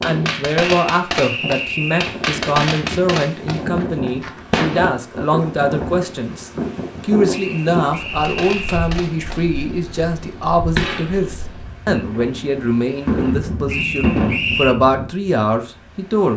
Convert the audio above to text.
And wherever after that he met his government servant in company, he would ask, along with other questions. Curiously enough, our own family history is just the opposite to his. And when she had remained in this position for about 3 hours, he told